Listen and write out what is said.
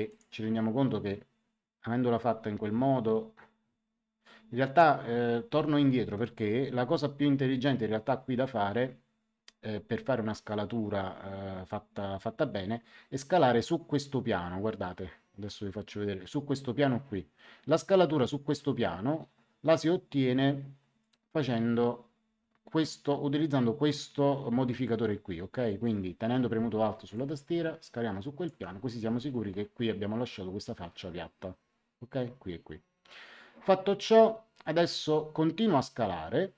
ci rendiamo conto che avendola fatta in quel modo, in realtà torno indietro, perché la cosa più intelligente in realtà qui da fare per fare una scalatura fatta bene è scalare su questo piano. Guardate, adesso vi faccio vedere, su questo piano qui. La scalatura su questo piano la si ottiene facendo questo, utilizzando questo modificatore qui, ok? Quindi tenendo premuto Alt sulla tastiera scaliamo su quel piano, così siamo sicuri che qui abbiamo lasciato questa faccia piatta, ok? Qui e qui. Fatto ciò, adesso continuo a scalare